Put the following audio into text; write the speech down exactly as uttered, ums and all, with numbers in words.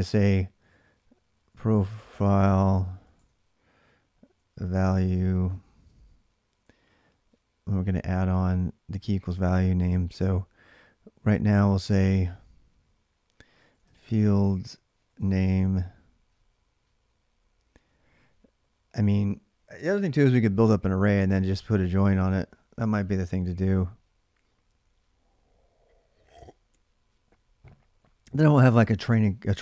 say profile value. We're going to add on the key equals value name. So right now we'll say field name. I mean, the other thing too is we could build up an array and then just put a join on it. That might be the thing to do. Then we'll have like a training a